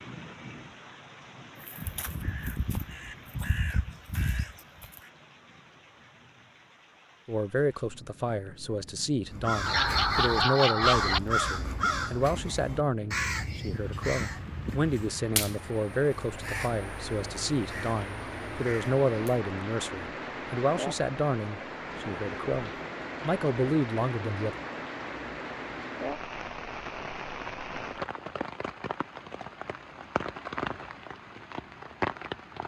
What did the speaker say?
Or very close to the fire so as to see to darn, for there was no other light in the nursery, and while she sat darning, she heard a crow. Wendy was sitting on the floor very close to the fire so as to see to darn, for there was no other light in the nursery, and while she sat darning, she heard a crow. Michael believed longer than the other.